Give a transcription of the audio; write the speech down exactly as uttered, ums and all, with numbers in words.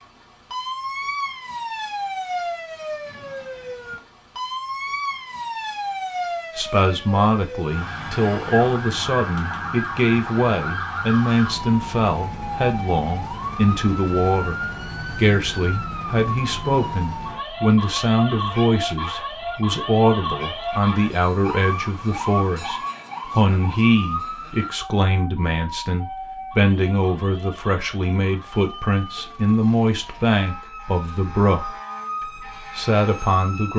spasmodically, till all of a sudden it gave way, and Manstin fell headlong into the water. Scarcely had he spoken when the sound of voices was audible on the outer edge of the forest. "Hun-hee!" exclaimed Manstin, bending over the freshly made footprints in the moist bank of the brook. Sat upon the